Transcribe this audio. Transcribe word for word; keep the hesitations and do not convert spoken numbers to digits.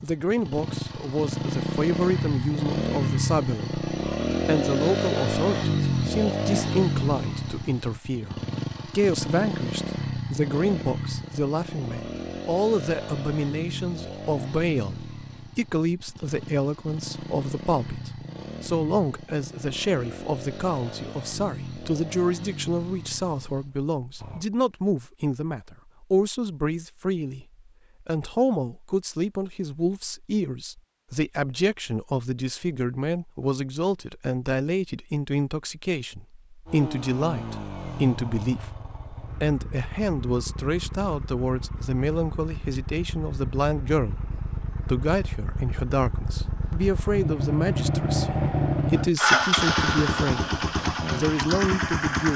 The Green Box was the favorite amusement of the suburb, and the local authorities seemed disinclined to interfere. Chaos vanquished, the Green Box, the Laughing Man, all the abominations of Baal eclipsed the eloquence of the pulpit, so long as the sheriff of the county of Surrey, to the jurisdiction of which Southwark belongs, did not move in the matter, Ursus breathed freely, and Homo could sleep on his wolf's ears. The abjection of the disfigured man was exalted and dilated into intoxication, into delight, into belief, and a hand was stretched out towards the melancholy hesitation of the blind girl, to guide her in her darkness. Be afraid of the magistracy. It is sufficient to be afraid. There is no need to be guilty.